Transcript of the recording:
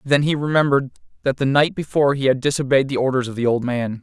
Then he remembered that the night before he had disobeyed the orders of the old man.